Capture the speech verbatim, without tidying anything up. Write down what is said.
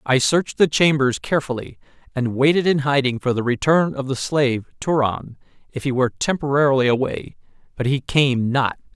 I searched the chambers carefully and waited in hiding for the return of the slave Turan, if he were temporarily away, but he came not.